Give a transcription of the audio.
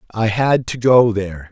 I had to go there.